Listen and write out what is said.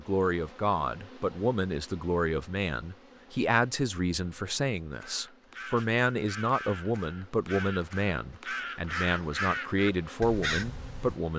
glory of God, but woman is the glory of man, he adds his reason for saying this. For man is not of woman, but woman of man, and man was not created for woman, but woman